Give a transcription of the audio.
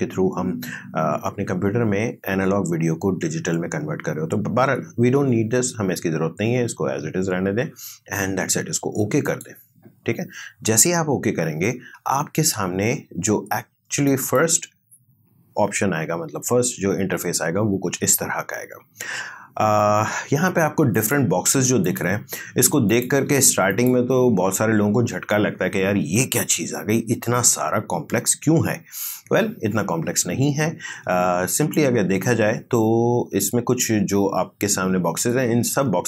के थ्रू हम अपने कंप्यूटर में एनालॉग वीडियो को डिजिटल में कन्वर्ट कर रहे हो। तो बहरहाल वी डोंट नीड दिस, हमें इसकी ज़रूरत नहीं है, इसको एज इट इज़ रहने दें एंड दैट्स इट, इसको ओके कर दें। ठीक है, जैसे ही आप ओके करेंगे आपके सामने जो एक्चुअली फर्स्ट ऑप्शन आएगा, मतलब फर्स्ट जो इंटरफेस आएगा वो कुछ इस तरह का आएगा। यहाँ पे आपको डिफरेंट बॉक्सेस जो दिख रहे हैं, इसको देख करके स्टार्टिंग में तो बहुत सारे लोगों को झटका लगता है कि यार ये क्या चीज़ आ गई, इतना सारा कॉम्प्लेक्स क्यों है। वेल, इतना कॉम्प्लेक्स नहीं है। सिंपली अगर देखा जाए तो इसमें कुछ जो आपके सामने बॉक्सेस हैं, इन सब